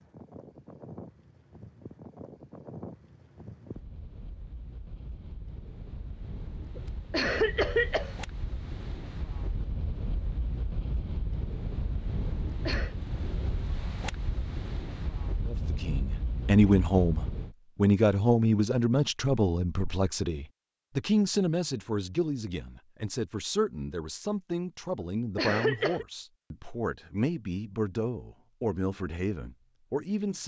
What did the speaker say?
Left the king, and he went home. When he got home he was under much trouble and perplexity. The king sent a message for his gillies again, and said for certain there was something troubling the brown horse. Port, maybe Bordeaux, or Milford Haven, or even